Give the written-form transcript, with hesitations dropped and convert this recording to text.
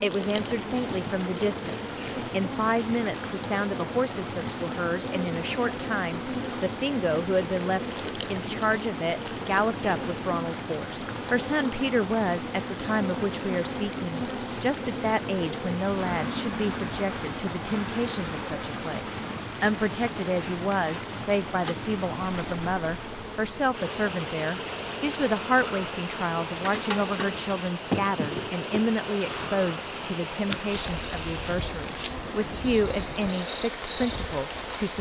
It was answered faintly from the distance. In 5 minutes, the sound of a horse's hoofs were heard, and in a short time, the Fingo, who had been left in charge of it, galloped up with Ronald's horse. Her son Peter was, at the time of which we are speaking, just at that age when no lad should be subjected to the temptations of such a place. Unprotected as he was, save by the feeble arm of her mother, herself a servant there, these were the heart-wasting trials of watching over her children scattered and imminently exposed to the temptations of the adversary, with few, if any, fixed principles to